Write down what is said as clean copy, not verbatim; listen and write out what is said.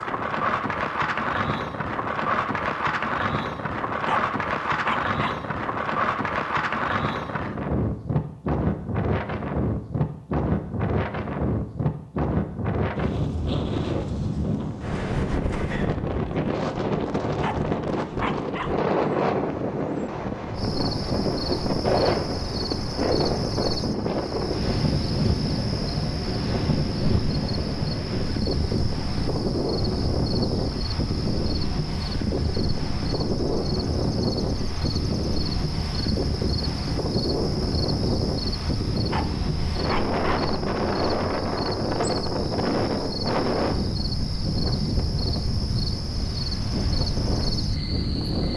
(no speech)